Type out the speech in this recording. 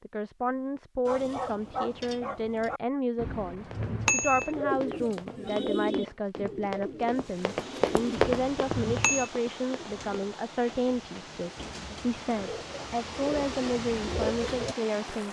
The correspondents poured in from theatre, dinner, and music halls to Torpenhow's room that they might discuss their plan of campaign in the event of military operations becoming a certainty. He said, as soon as the misery permitted clear thinking,